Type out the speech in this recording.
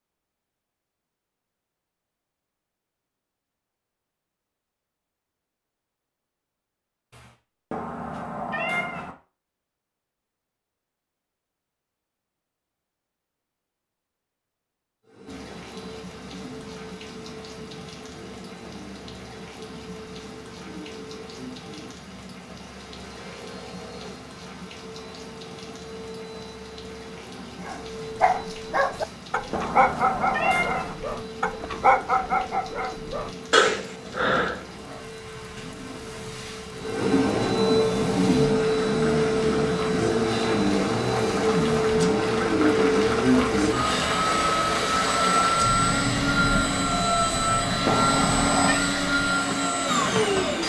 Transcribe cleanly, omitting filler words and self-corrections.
(no speech)